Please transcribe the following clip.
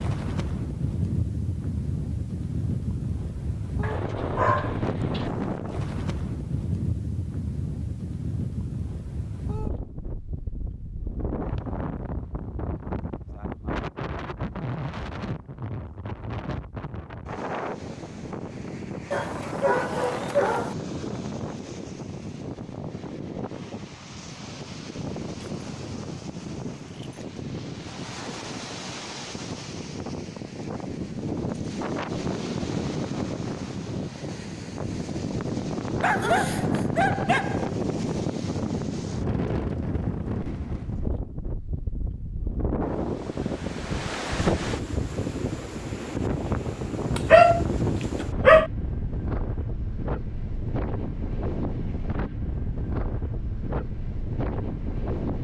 (no speech)